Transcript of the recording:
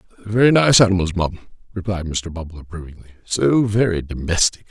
"Very nice animals, Mum," replied Mr. Bumble approvingly. "So very domestic.